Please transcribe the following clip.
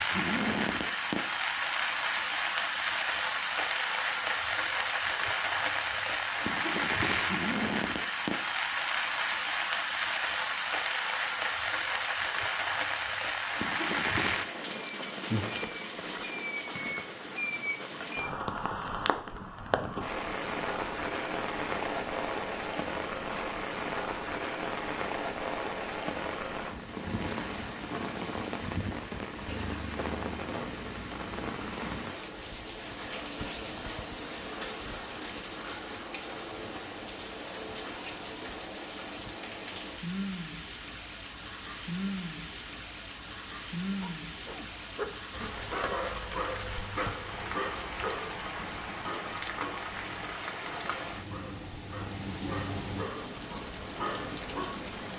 (no speech)